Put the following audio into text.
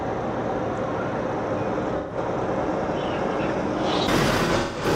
(no speech)